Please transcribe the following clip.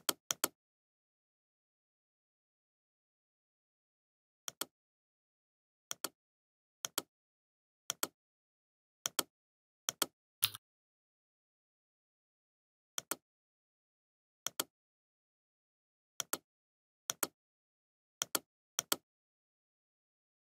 (no speech)